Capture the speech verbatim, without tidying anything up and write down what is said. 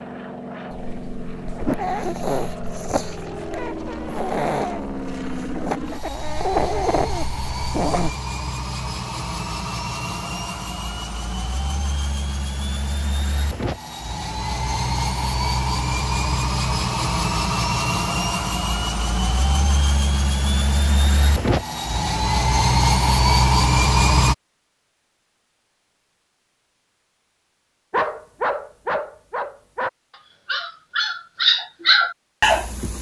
(no speech)